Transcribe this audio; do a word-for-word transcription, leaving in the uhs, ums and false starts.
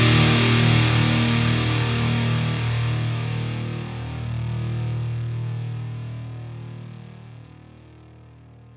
(no speech)